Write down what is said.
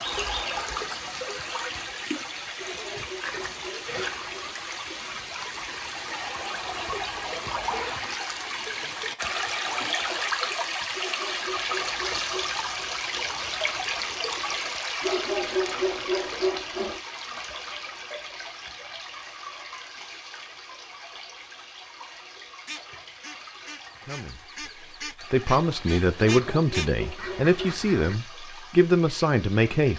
They promised me that they would come today, and if you see them, give them a sign to make haste.